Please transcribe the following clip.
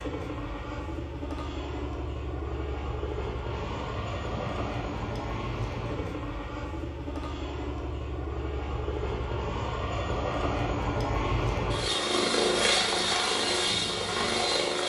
(no speech)